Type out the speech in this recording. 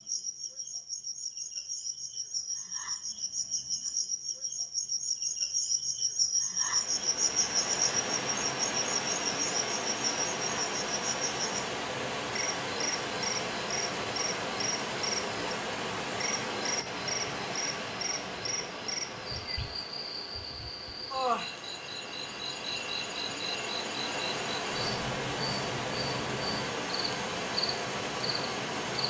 Oh,